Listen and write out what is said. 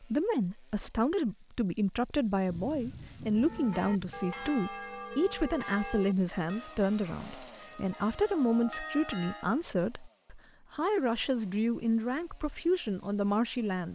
The men, astounded to be interrupted by a boy and looking down to see two, each with an apple in his hands, turned around, and after a moment's scrutiny answered, "High rushes grew in rank profusion on the marshy land,